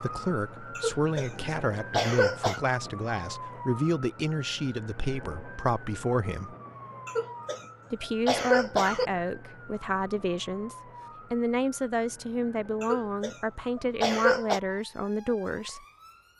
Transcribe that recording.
The clerk, swirling a cataract of milk from glass to glass, revealed the inner sheet of the paper propped before him. The pews are of black oak with high divisions, and the names of those to whom they belong are painted in white letters on the doors.